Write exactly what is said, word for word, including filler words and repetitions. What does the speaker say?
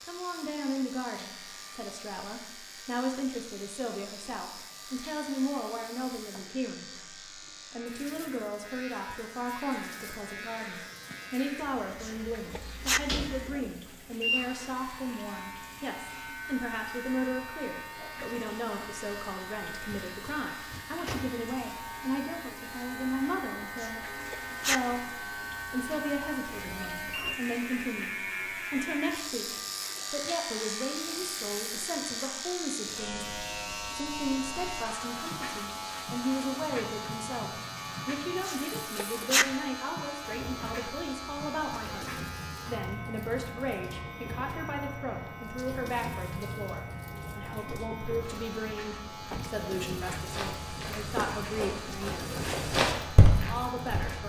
"Come along down in the garden," said Estralla, now as interested as Sylvia herself, "and tells me more where nobody is appearing." And the two little girls hurried off to a far corner of the pleasant garden. Many flowers were in bloom, the hedges were green, and the air soft and warm. Yes, and perhaps with the murder of Clear, but we don't know if the so-called Wrent committed the crime. "I want to give it away, and I don't want to follow in my mother until, well," and Sylvia hesitated a moment, and then continued, "until next week." But yet there was reigning in his soul a sense of the wholeness of things, something steadfast and comforting, and he was aware of it himself. "If you don't give it to me this very night, I'll go straight and tell the police all about my husband." Then, in a burst of rage, he caught her by the throat and threw her backward to the floor. "I hope it won't prove to be Breen," said Lucian restlessly, for he thought how grieved he was. "All the better for